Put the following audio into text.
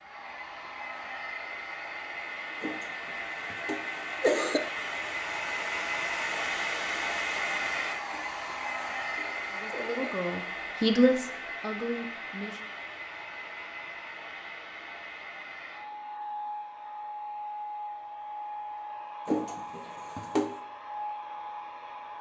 Was the little girl, heedless, ugly,